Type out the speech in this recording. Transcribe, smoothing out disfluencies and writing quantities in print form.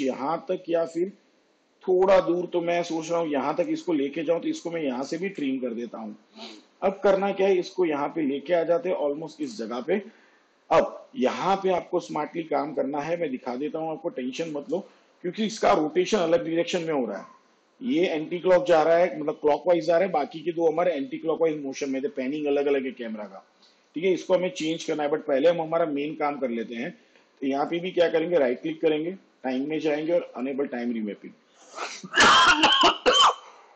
यहां तक, या फिर थोड़ा दूर, तो मैं सोच रहा हूं यहां तक इसको लेके जाऊं, तो इसको मैं यहां से भी ट्रिम कर देता हूं। अब करना क्या है, इसको यहाँ पे लेके आ जाते हैं ऑलमोस्ट इस जगह पे। अब यहाँ पे आपको स्मार्टली काम करना है, मैं दिखा देता हूँ आपको, टेंशन मत लो, क्योंकि इसका रोटेशन अलग डायरेक्शन में हो रहा है। ये एंटी क्लॉक जा रहा है, मतलब क्लॉकवाइज जा रहा है, बाकी के दो हमारे एंटी क्लॉकवाइज मोशन में थे, पैनिंग अलग अलग है कैमरा का, ठीक है। इसको हमें चेंज करना है, बट पहले हम हमारा मेन काम कर लेते हैं। तो यहाँ पे भी क्या करेंगे, राइट क्लिक करेंगे, टाइम में जाएंगे और अनेबल टाइम रीमैपिंग